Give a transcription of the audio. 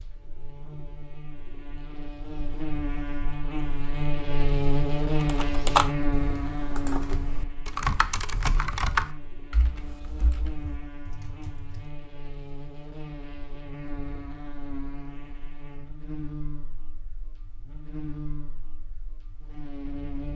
(no speech)